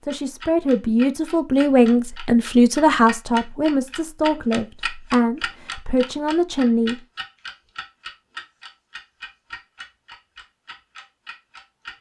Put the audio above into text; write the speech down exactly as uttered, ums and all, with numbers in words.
So she spread her beautiful blue wings and flew to the housetop where Mister Stork lived, and, perching on the chimney,